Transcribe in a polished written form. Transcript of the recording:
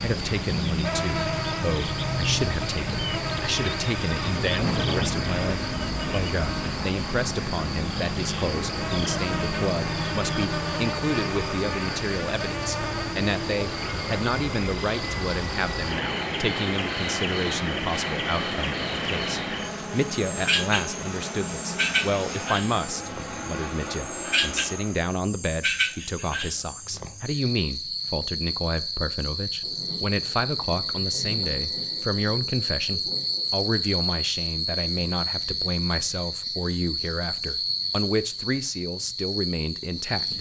I'd have taken the money too. Oh, I should have taken it, and then, for the rest of my life, oh God. They impressed upon him that his clothes, being stained with blood, must be included with the other material evidence, and that they had not even the right to let him have them now, taking into consideration the possible outcome of the case. Mitya at last understood this. Well, if I must, muttered Mitya, and sitting down on the bed, he took off his socks. How do you mean? Faltered Nikolai Parfenovitch. When at 5 o'clock on the same day, from your own confession, I'll reveal my shame that I may not have to blame myself or you hereafter, on which 3 seals still remained intact.